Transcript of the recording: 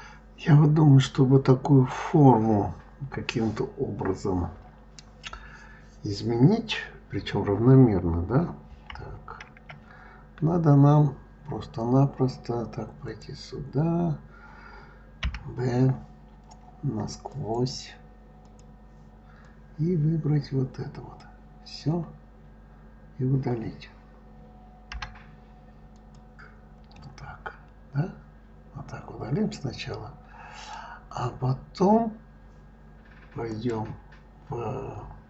Я вот думаю, чтобы такую форму каким-то образом изменить, причем равномерно, да? Так. Надо нам просто-напросто так пойти сюда, B насквозь и выбрать вот это вот. Все. И удалить. Вот так, да? Вот так удалим сначала. А потом пойдем в